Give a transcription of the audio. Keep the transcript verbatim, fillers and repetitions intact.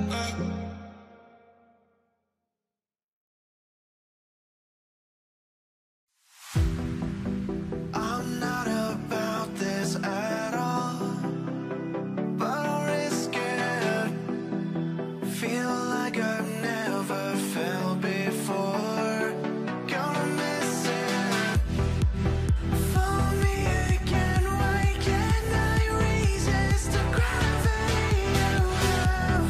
(no speech)